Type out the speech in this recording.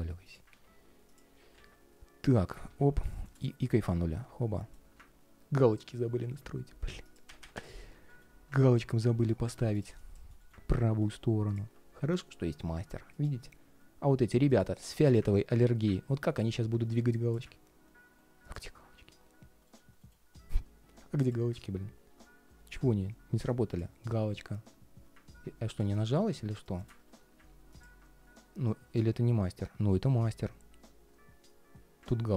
Так, оп. И кайфанули. Хоба. Галочки забыли настроить. Блин. Галочкам забыли поставить правую сторону. Хорошо, что есть мастер. Видите? А вот эти ребята с фиолетовой аллергией. Вот как они сейчас будут двигать галочки? А где галочки? А где галочки, блин? Чего не сработали? Галочка. А что, не нажалось или что? Ну, или это не мастер? Ну, это мастер. Тут галочка.